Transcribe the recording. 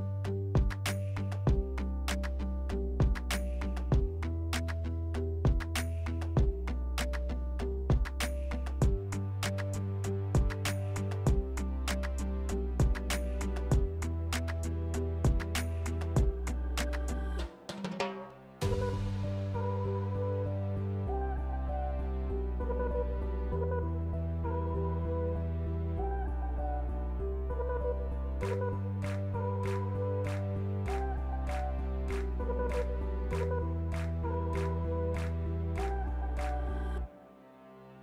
(no speech)